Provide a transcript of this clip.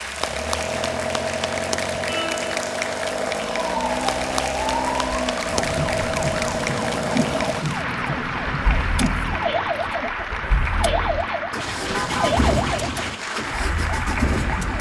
(no speech)